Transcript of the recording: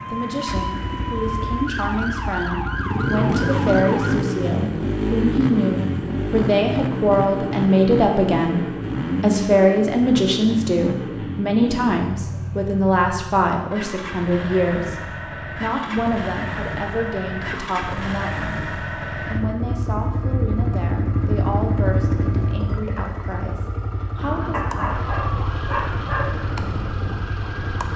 The magician, who was King Charming's friend, went to the fairy Soussio, whom he knew, for they had quarrelled and made it up again, as fairies and magicians do, many times within the last 500 or 600 years. Not one of them had ever gained the top of the mountain, and when they saw Florina there, they all burst into angry outcries. "How has